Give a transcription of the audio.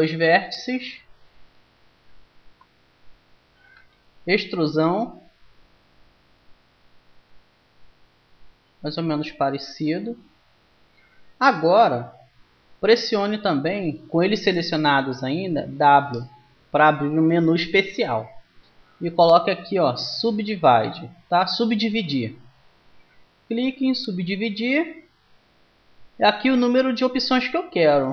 2 vértices, extrusão, mais ou menos parecido. Agora, pressione também, com eles selecionados ainda, W, para abrir um menu especial. E coloque aqui, ó, Subdivide, tá? Subdividir. Clique em Subdividir. E aqui o número de opções que eu quero.